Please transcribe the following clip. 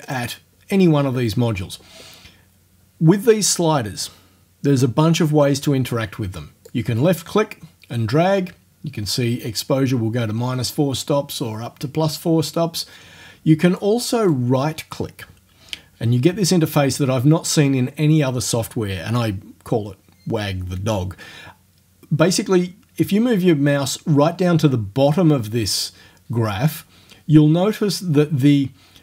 at any one of these modules. With these sliders, there's a bunch of ways to interact with them. You can left click and drag. You can see exposure will go to -4 stops or up to +4 stops. You can also right click and you get this interface that I've not seen in any other software, and I call it wag the dog. Basically, if you move your mouse right down to the bottom of this graph, you'll notice that the